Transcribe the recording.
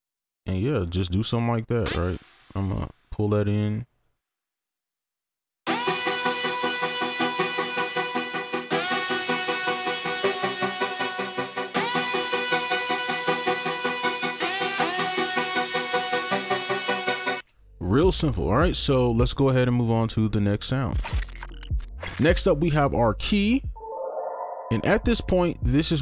And yeah, just do something like that, right? I'm gonna pull that in. Real simple. All right, so let's go ahead and move on to the next sound. Next up, we have our key. And at this point, this is